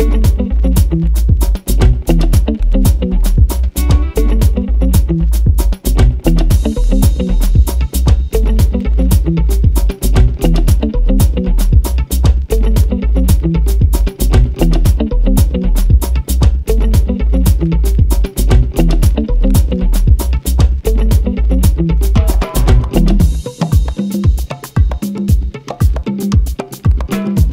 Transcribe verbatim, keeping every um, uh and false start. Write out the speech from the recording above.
(no speech)